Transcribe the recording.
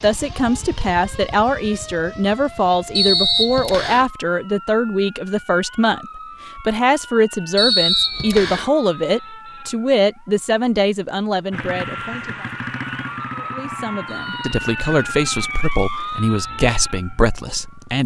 Thus it comes to pass that our Easter never falls either before or after the 3rd week of the 1st month, but has for its observance either the whole of it, to wit, the 7 days of unleavened bread appointed by at least some of them. The deftly colored face was purple, and he was gasping, breathless.